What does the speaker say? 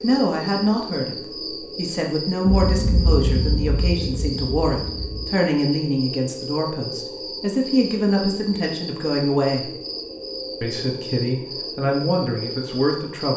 No, I had not heard it, he said with no more discomposure than the occasion seemed to warrant, turning and leaning against the doorpost, as if he had given up his intention of going away. Said Kitty, and I'm wondering if it's worth the trouble